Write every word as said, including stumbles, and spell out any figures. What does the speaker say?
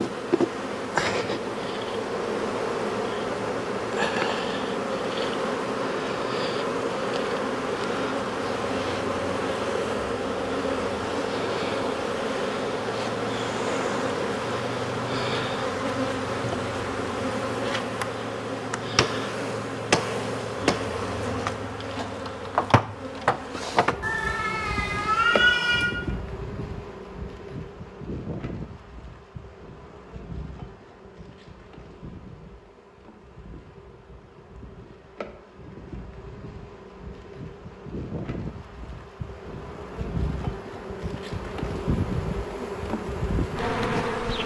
(no speech)